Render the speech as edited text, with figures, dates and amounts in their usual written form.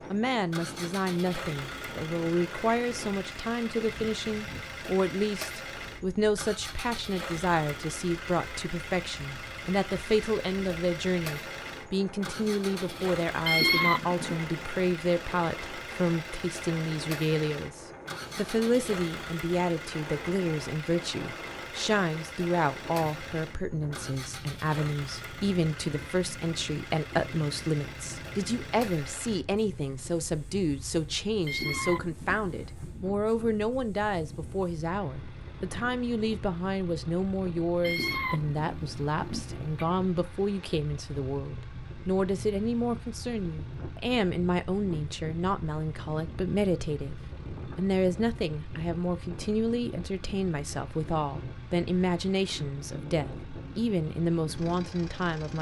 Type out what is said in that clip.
A man must design nothing that will require so much time to the finishing, or at least with no such passionate desire to see it brought to perfection, and at the fatal end of their journey, being continually before their eyes, would not alter and deprave their palate from tasting these regalias. The felicity and beatitude that glitters in virtue shines throughout all her appurtenances and avenues, even to the first entry and utmost limits. Did you ever see anything so subdued, so changed, and so confounded? Moreover, no one dies before his hour. The time you leave behind was no more yours than that was lapsed and gone before you came into the world. Nor does it any more concern you. I am, in my own nature, not melancholic, but meditative. And there is nothing I have more continually entertained myself withal than imaginations of death, even in the most wanton time of my